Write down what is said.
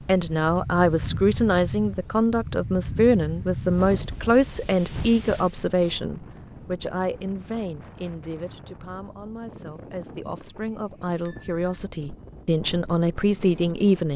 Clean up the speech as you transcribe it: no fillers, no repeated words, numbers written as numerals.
And now I was scrutinizing the conduct of Miss Vernon with the most close and eager observation, which I in vain endeavoured to palm on myself as the offspring of idle curiosity, mentioned on a preceding evening.